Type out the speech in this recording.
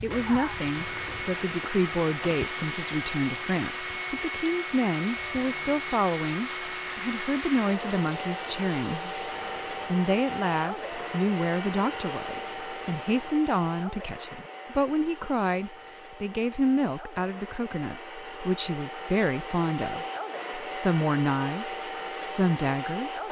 It was nothing that the decree bore date since his return to France, but the king's men, who were still following, had heard the noise of the monkeys cheering, and they at last knew where the doctor was, and hastened on to catch him. But when he cried, they gave him milk out of the cocoanuts, which he was very fond of. Some wore knives, some daggers,